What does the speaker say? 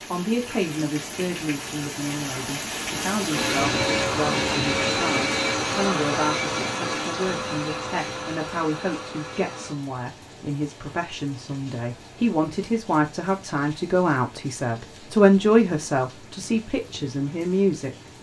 On the occasion of his third meeting with the young lady, he found himself, rather to his surprise, wonder about his successful working with Ted and of how he hoped to get somewhere in his profession someday. He wanted his wife to have time to go out, he said, to enjoy herself, to see pictures and hear music.